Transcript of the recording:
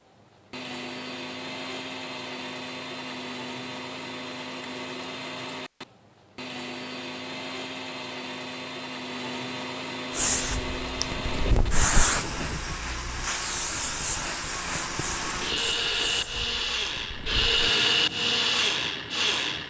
(no speech)